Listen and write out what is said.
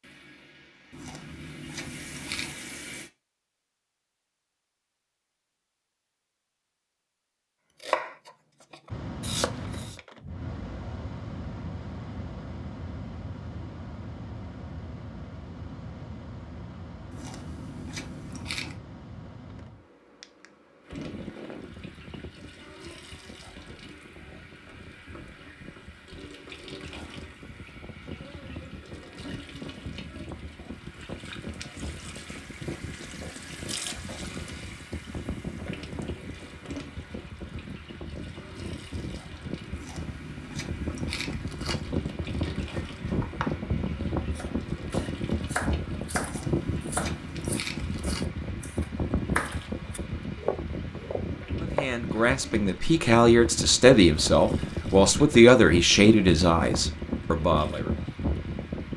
Grasping the peak halyards to steady himself, whilst with the other he shaded his eyes. For Bob,